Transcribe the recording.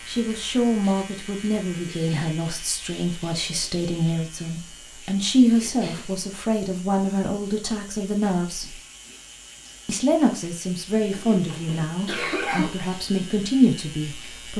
She was sure Margaret would never regain her lost strength while she stayed in Hilton, and she herself was afraid of one of her old attacks of the nerves. Miss Lennox seems very fond of you now, and perhaps may continue to be,